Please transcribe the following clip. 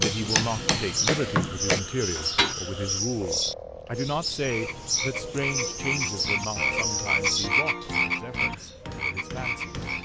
that he will not take liberties with his materials or with his rules. I do not say that strange changes will not sometimes be wrought in his efforts or his fancy.